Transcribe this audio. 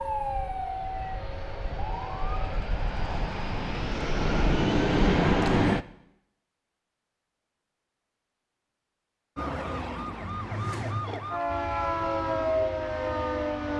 (no speech)